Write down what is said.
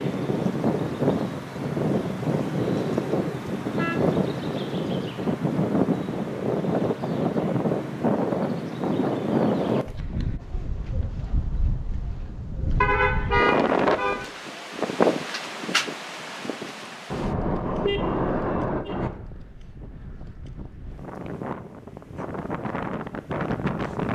(no speech)